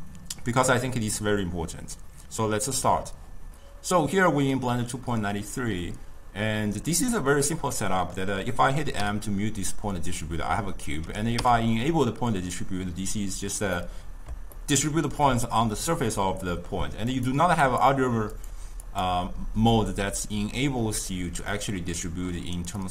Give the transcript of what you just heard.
because I think it is very important. So let's start. So here we in Blender 2.93, and this is a very simple setup that if I hit M to mute this point distributor, I have a cube, and if I enable the point distributor, this is just distribute the points on the surface of the point, and you do not have other mode that enables you to actually distribute in terms